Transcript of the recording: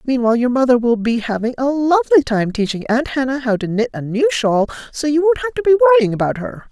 Meanwhile, your mother will be having a lovely time teaching Aunt Hannah how to knit a new shawl, so you won't have to be worrying about her.